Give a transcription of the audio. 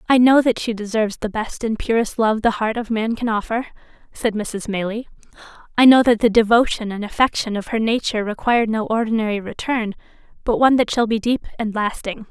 "I know that she deserves the best and purest love the heart of man can offer," said Mrs. Maylie. "I know that the devotion and affection of her nature require no ordinary return, but one that shall be deep and lasting.